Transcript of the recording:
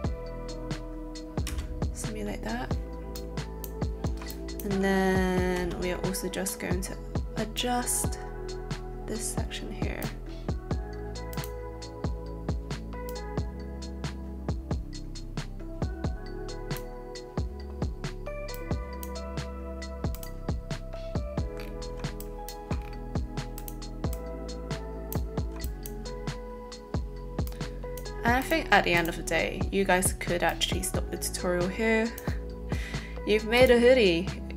simulate that. And then we are also just going to adjust this section here. And I think at the end of the day, you guys could actually stop the tutorial here. You've made a hoodie.